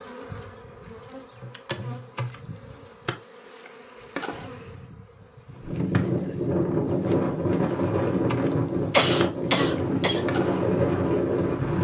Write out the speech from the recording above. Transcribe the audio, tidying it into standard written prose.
(no speech)